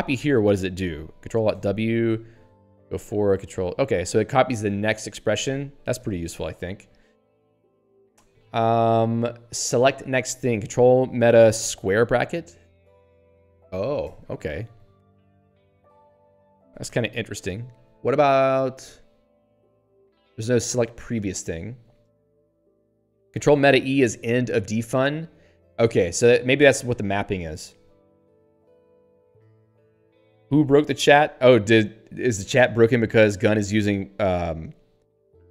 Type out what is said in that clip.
copy here, what does it do? Control-Alt-W, go forward, control. Okay, so it copies the next expression. That's pretty useful, I think. Select next thing. Control meta square bracket. Oh, okay. That's kind of interesting. What about... There's no select previous thing. Control meta E is end of defun. Okay, so maybe that's what the mapping is. Who broke the chat? Oh, is the chat broken because Gun is using